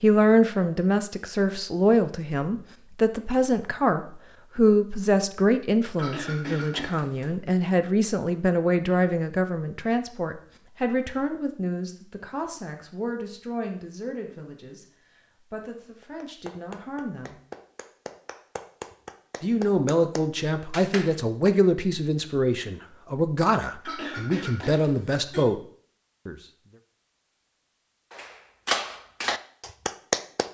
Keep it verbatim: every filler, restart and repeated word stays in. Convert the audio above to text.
He learned from domestic serfs loyal to him that the peasant Karp, who possessed great influence in the village commune, and had recently been away driving a government transport, had returned with news that the Cossacks were destroying deserted villages, but that the French did not harm them. Do you know, Melek, old chap, I think that's a regular piece of inspiration. A regatta, and we can bet on the best boat.